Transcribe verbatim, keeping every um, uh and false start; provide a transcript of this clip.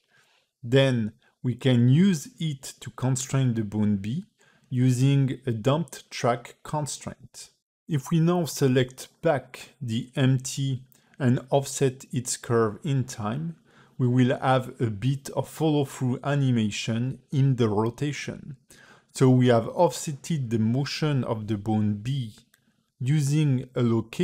Then we can use it to constrain the bone B using a dumped track constraint. If we now select back the empty and offset its curve in time, we will have a bit of follow-through animation in the rotation. So we have offsetted the motion of the bone B using a location